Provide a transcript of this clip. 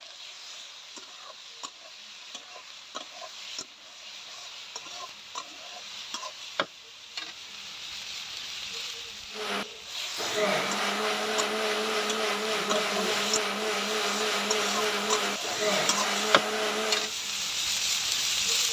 (no speech)